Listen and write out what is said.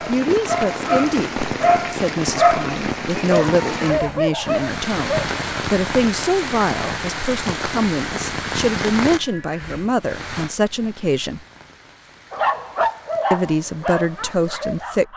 "Beauty is but skin deep," said Mrs. Prime, with no little indignation in her tone. That a thing so vile as personal comeliness should have been mentioned by her mother on such an occasion! Activities of buttered toast and thick